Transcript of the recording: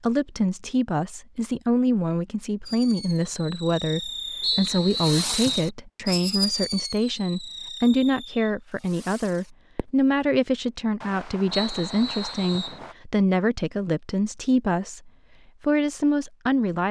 A Lipton's T-Bus is the only one we can see plainly in this sort of weather, and so we always take it, train from a certain station, and do not care for any other, no matter if it should turn out to be just as interesting. Then never take a Lipton's T-Bus, for it is the most unreliable